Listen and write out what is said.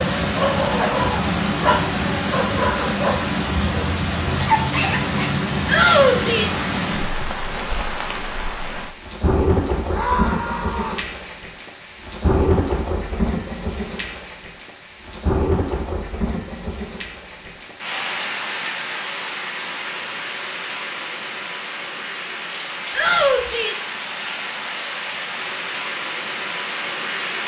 Oh, jeez! Oh, jeez!